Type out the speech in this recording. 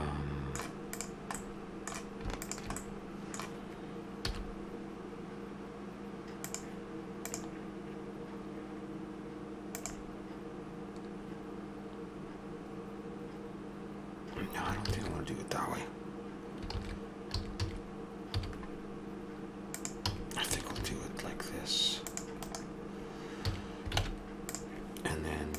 I don't think I want to do it that way. I think we'll do it like this. And then